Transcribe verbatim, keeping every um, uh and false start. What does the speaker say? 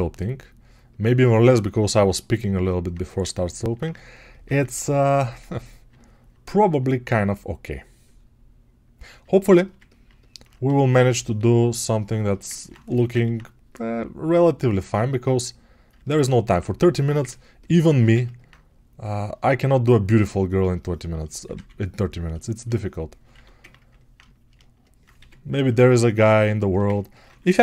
sculpting. Maybe more or less because I was speaking a little bit before start sculpting. It's uh, probably kind of okay. Hopefully, we will manage to do something that's looking uh, relatively fine, because there is no time. For thirty minutes, even me, uh, I cannot do a beautiful girl in thirty minutes. Uh, in thirty minutes, it's difficult. Maybe there is a guy in the world.